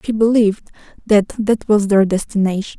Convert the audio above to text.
He believed that that was their destination.